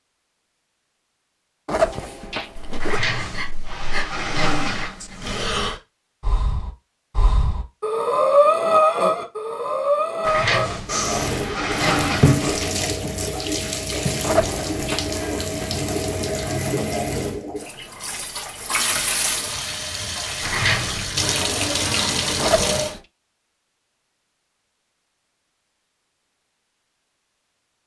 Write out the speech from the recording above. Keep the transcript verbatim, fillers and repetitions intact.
(no speech)